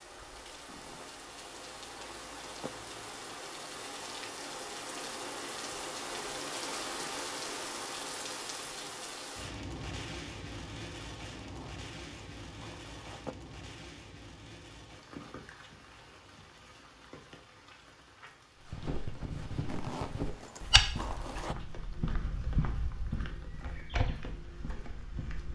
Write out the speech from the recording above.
(no speech)